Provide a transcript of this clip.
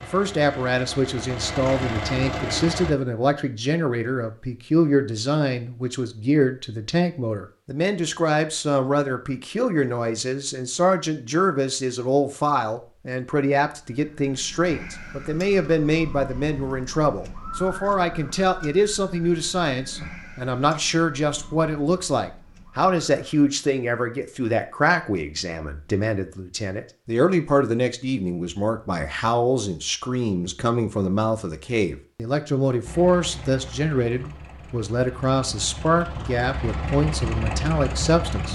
The first apparatus which was installed in the tank consisted of an electric generator of peculiar design which was geared to the tank motor. The men described some rather peculiar noises, and Sergeant Jervis is an old file and pretty apt to get things straight, but they may have been made by the men who were in trouble. So far I can tell it is something new to science, and I'm not sure just what it looks like. How does that huge thing ever get through that crack we examined? Demanded the lieutenant. The early part of the next evening was marked by howls and screams coming from the mouth of the cave. The electromotive force thus generated was led across the spark gap with points of a metallic substance.